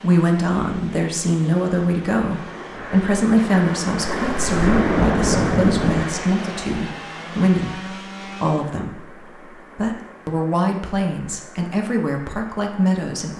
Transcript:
We went on. There seemed no other way to go, and presently found ourselves quite surrounded by this close vast multitude, women, all of them. But there were wide plains, and everywhere park-like meadows and